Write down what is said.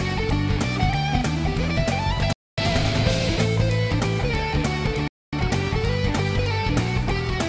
(no speech)